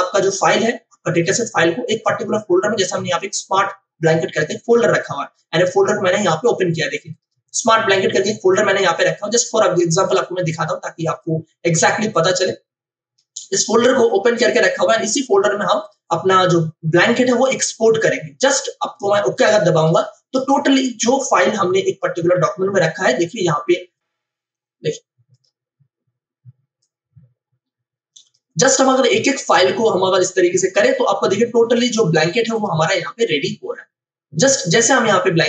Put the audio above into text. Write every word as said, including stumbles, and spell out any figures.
आपका जो फाइल है, आपका डेटासेट फाइल को एक पर्टिकुलर फोल्डर में, जैसे हमने यहाँ पे एक स्मार्ट ब्लैंकेट करके फोल्डर रखा हुआ है, एंड फोल्डर को मैंने यहाँ पे ओपन किया, देखिए स्मार्ट ब्लैंकेट करके फोल्डर मैंने यहाँ पे रखा हूँ। जस्ट फॉर एग्जांपल आपको मैं दिखाता हूँ ताकि आपको एक्जैक्टली पता चले। इस फोल्डर को ओपन करके रखा हुआ है, इसी फोल्डर में हम अपना जो ब्लैंकेट है वो एक्सपोर्ट करेंगे। जस्ट आपको मैं ओके अगर दबाऊंगा तो टोटली जो फाइल हमने एक पर्टिकुलर डॉक्यूमेंट में रखा है, देखिए यहाँ पे देखिए, जस्ट हम अगर एक एक फाइल को हम अगर इस तरीके से करें तो आपको देखिए टोटली जो ब्लैंकेट है वो हमारा यहाँ पे रेडी हो रहा है। जस्ट जैसे हम यहाँ पे